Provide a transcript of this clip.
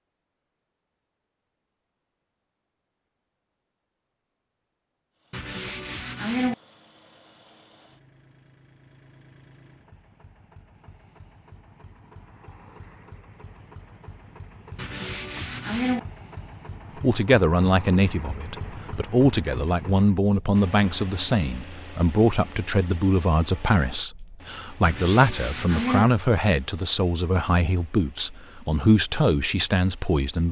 Altogether unlike a native of it, but altogether like one born upon the banks of the Seine and brought up to tread the boulevards of Paris, like the latter from the crown of her head to the soles of her high-heeled boots, on whose toes she stands poised and